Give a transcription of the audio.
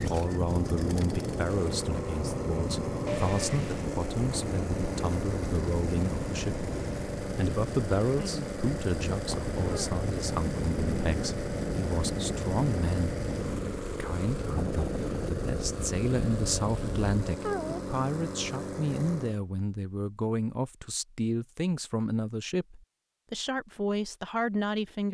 All around the room, big barrels stood against the walls, fastened at the bottom so they wouldn't tumble with the rolling of the ship. And above the barrels, pewter jugs of all sizes hung from wooden pegs. He was a strong man, a kind hunter, the best sailor in the South Atlantic. Pirates shut me in there when they were going off to steal things from another ship. The sharp voice, the hard knotty fingers.